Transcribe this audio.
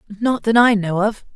Not that I know of.